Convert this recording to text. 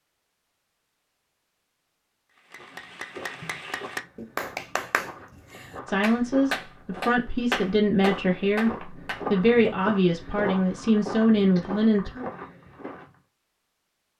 Silences, the front piece that didn't match her hair, the very obvious parting that seemed sewn in with linen